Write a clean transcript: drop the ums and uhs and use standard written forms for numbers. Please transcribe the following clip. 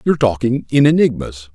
You're talking in enigmas.